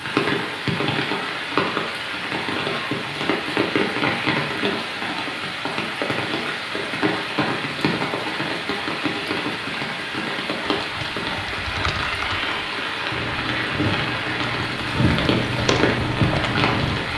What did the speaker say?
(no speech)